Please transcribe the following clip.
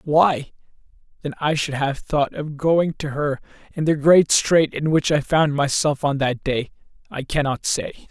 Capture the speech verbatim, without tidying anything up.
Why? Then I should have thought of going to her in the great strait in which I found myself on that day. I cannot say.